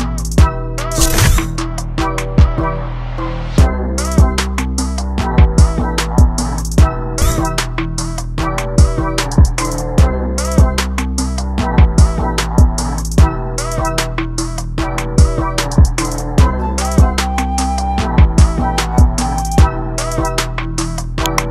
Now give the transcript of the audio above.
(no speech)